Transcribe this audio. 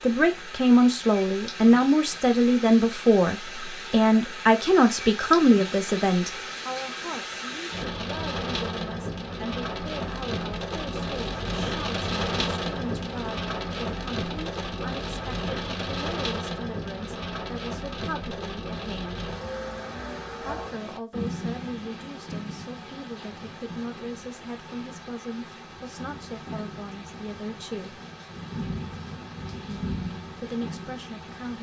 The brig came on slowly, and now more steadily than before, and I cannot speak calmly of this event. Our hearts leaped well into the breast, and we poured out our whole souls in shouts and thanksgiving to God for the complete, unexpected, glorious deliverance that was so palpably at hand. Arthur, although sadly reduced and so feeble that he could not raise his head from his bosom, was not so far gone as the other two. With an expression of countenance